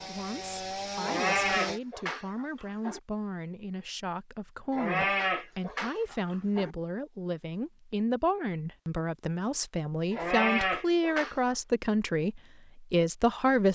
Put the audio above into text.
Once I was carried to Farmer Brown's barn in a shock of corn, and I found Nibbler living in the barn. A member of the Mouse family found clear across the country is the harvest